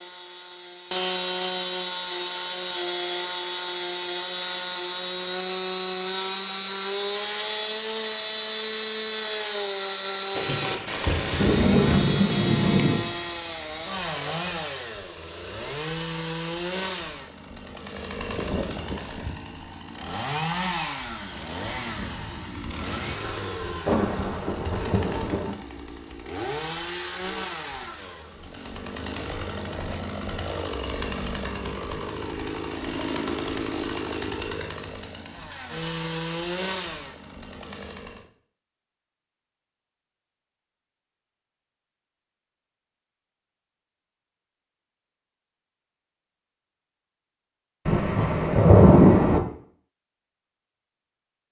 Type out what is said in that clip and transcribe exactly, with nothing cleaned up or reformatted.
(no speech)